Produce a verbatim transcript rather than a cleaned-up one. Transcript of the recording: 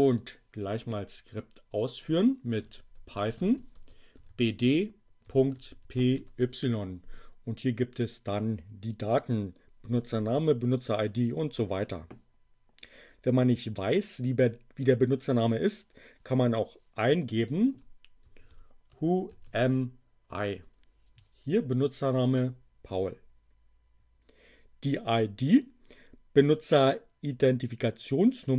Und gleich mal Skript ausführen mit Python b d punkt p y. Und hier gibt es dann die Daten, Benutzername, Benutzer-I D und so weiter. Wenn man nicht weiß, wie, wie der Benutzername ist, kann man auch eingeben, Who am I? Hier Benutzername Paul. Die I D, Benutzeridentifikationsnummer,